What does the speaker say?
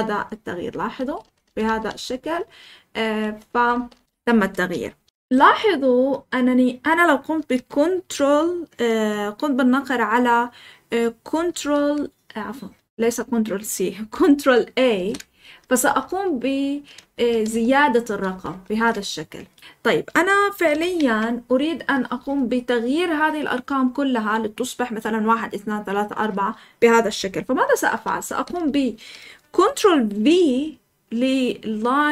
هذا التغيير. لاحظوا بهذا الشكل فتم التغيير. لاحظوا أنني أنا لو قمت بكنترول قمت بالنقر على كنترول ليس كنترول سي، كنترول A، فسأقوم بزيادة الرقم بهذا الشكل. طيب أنا فعليا أريد أن أقوم بتغيير هذه الأرقام كلها لتصبح مثلا 1 2 3 4 بهذا الشكل. فماذا سأفعل؟ سأقوم بكنترول V للاين